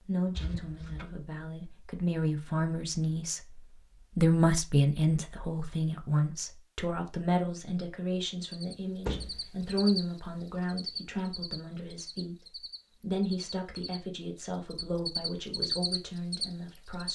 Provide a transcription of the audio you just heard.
No gentleman out of a ballad could marry a farmer's niece. There must be an end to the whole thing at once. Tore off the medals and decorations from the image, and throwing them upon the ground, he trampled them under his feet. Then he struck the effigy itself a blow by which it was overturned and left prostrate.